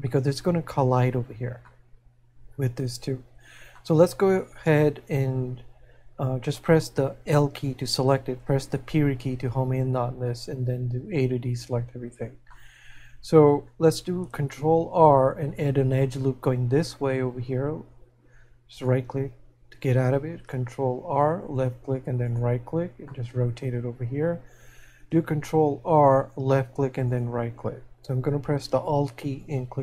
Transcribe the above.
because it's going to collide over here with this too. So let's go ahead and just press the L key to select it, press the period key to home in on this, and then do A to D, select everything. So let's do Control R and add an edge loop going this way over here. Just right click to get out of it, Control R, left click, and then right click, and just rotate it over here. Do Control R, left click, and then right click. So I'm going to press the Alt key and click